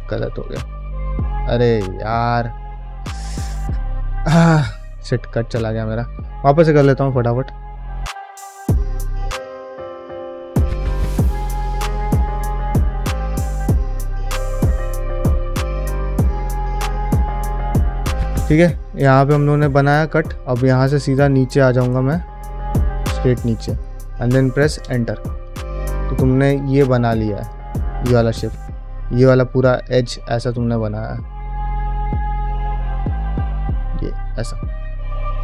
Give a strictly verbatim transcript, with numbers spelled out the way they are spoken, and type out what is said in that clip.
गलत हो गया। अरे यार शिट, कट चला गया मेरा। वापस से कर लेता हूँ फटाफट। ठीक है, यहाँ पे हम लोगों ने बनाया कट। अब यहाँ से सीधा नीचे आ जाऊँगा मैं, स्ट्रेट नीचे, एंड देन प्रेस एंटर। तो तुमने ये बना लिया है, ये वाला शेप, ये वाला पूरा एज ऐसा तुमने बनाया है, ये ऐसा।